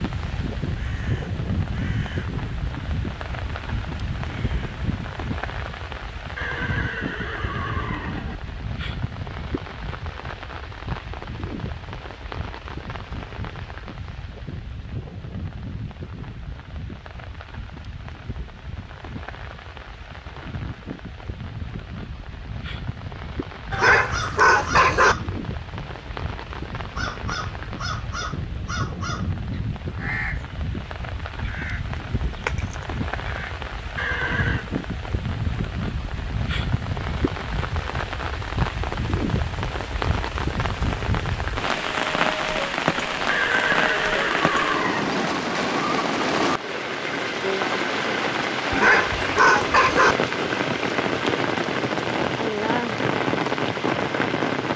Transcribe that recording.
(no speech)